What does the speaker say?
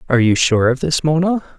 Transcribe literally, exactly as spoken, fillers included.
Are you sure of this, Mona?